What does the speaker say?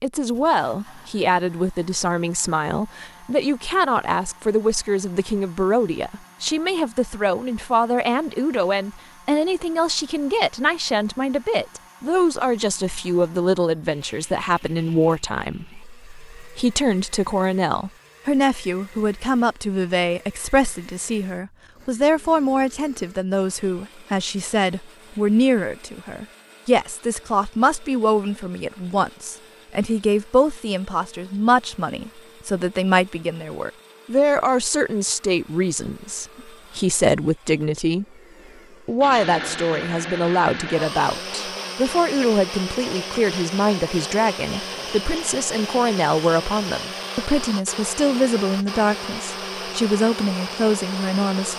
It's as well," he added with a disarming smile, "that you cannot ask for the whiskers of the King of Barodia. She may have the throne and father and Udo and anything else she can get, and I shan't mind a bit. Those are just a few of the little adventures that happen in wartime." He turned to Coronel. Her nephew, who had come up to Vevey expressly to see her, was therefore more attentive than those who, as she said, were nearer to her. "Yes, this cloth must be woven for me at once," and he gave both the impostors much money, so that they might begin their work. "There are certain state reasons," he said with dignity, "why that story has been allowed to get about." Before Udo had completely cleared his mind of his dragon, the princess and Coronel were upon them. The prettiness was still visible in the darkness. She was opening and closing her enormous